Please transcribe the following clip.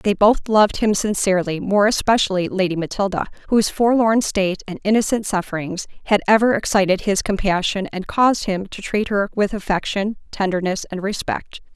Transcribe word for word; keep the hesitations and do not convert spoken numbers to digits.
They both loved him sincerely, more especially Lady Matilda, whose forlorn state and innocent sufferings had ever excited his compassion and caused him to treat her with affection, tenderness, and respect.